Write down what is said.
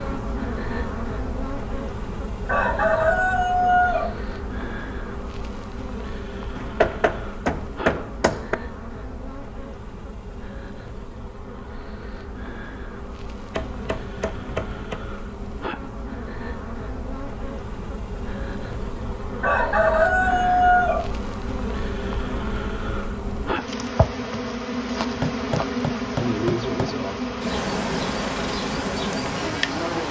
(no speech)